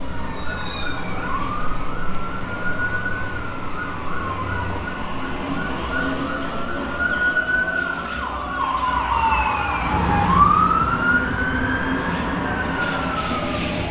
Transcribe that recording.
(no speech)